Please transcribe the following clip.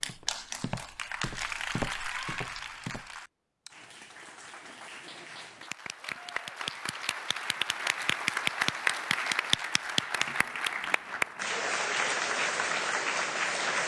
(no speech)